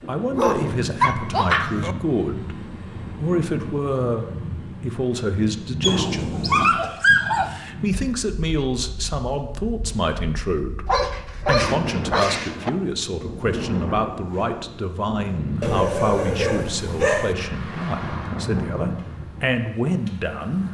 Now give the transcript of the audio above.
I wonder if his appetite was good, or if also his digestion. Methinks at meals some odd thoughts might intrude, and conscience ask a curious sort of question about the right divine, how far we should sell flesh and blood, said the other, and when done,